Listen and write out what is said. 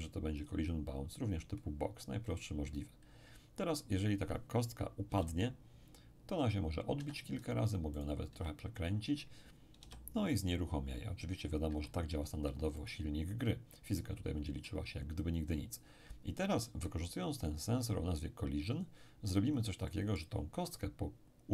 że to będzie collision bounce, również typu box, najprostszy możliwy. Teraz, jeżeli taka kostka upadnie, to ona się może odbić kilka razy, mogę nawet trochę przekręcić, no i znieruchomia je. Oczywiście wiadomo, że tak działa standardowo silnik gry. Fizyka tutaj będzie liczyła się jak gdyby nigdy nic. I teraz, wykorzystując ten sensor o nazwie collision, zrobimy coś takiego, że tą kostkę po